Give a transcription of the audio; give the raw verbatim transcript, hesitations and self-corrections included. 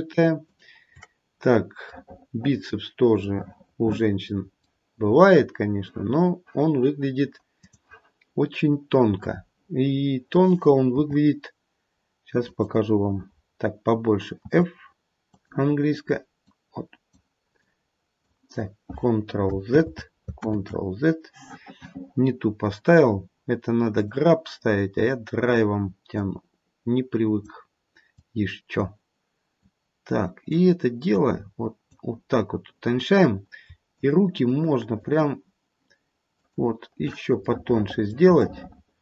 Так, бицепс тоже у женщин бывает, конечно, но он выглядит очень тонко. И тонко он выглядит, сейчас покажу вам, так, побольше. F английская. Вот. Так, контрол зет, контрол зет. Не ту поставил. Это надо граб ставить, а я драйвом тяну. Не привык еще. Так, и это дело вот, вот так вот утоньшаем. И руки можно прям вот еще потоньше сделать.